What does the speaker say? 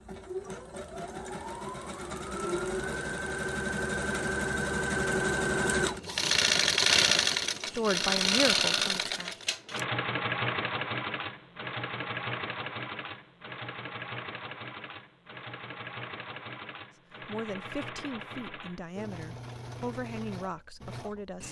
Stored by a miracle from the trap. More than 15 feet in diameter, overhanging rocks afforded us